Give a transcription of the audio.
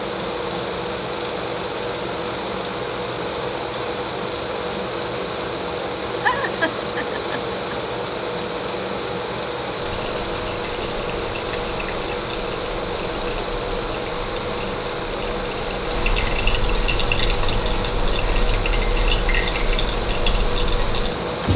(no speech)